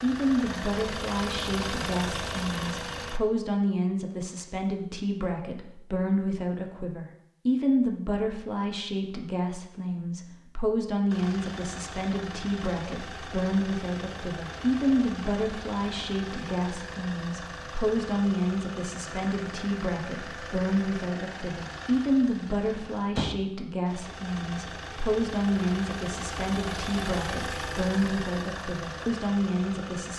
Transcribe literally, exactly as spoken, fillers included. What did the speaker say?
Even the butterfly-shaped vest ends, posed on the ends of the suspended T-bracket, burned without a quiver. Even the butterfly-shaped gas flames, posed on the ends of the suspended T-bracket, burned without a quiver. Even the butterfly-shaped gas flames, posed on the ends of the suspended T-bracket, burned without a quiver. Even the butterfly-shaped gas flames, posed on the ends of the suspended T-bracket, burned without a quiver. Posed on the ends of the suspended